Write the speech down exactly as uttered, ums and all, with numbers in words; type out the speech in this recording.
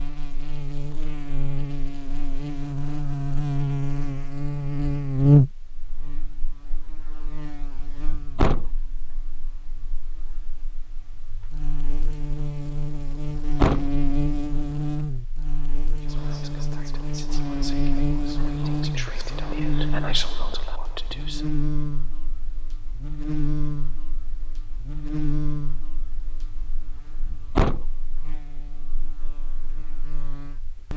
And I shall not allow him to do so.